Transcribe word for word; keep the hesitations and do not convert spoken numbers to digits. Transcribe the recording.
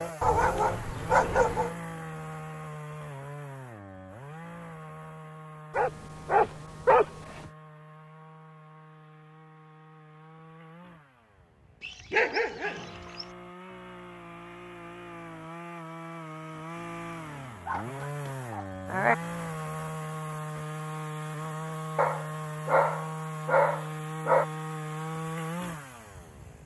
All right.